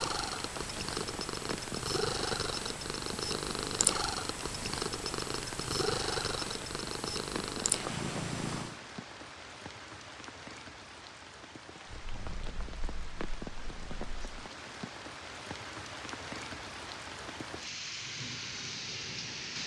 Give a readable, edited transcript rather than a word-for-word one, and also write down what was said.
(no speech)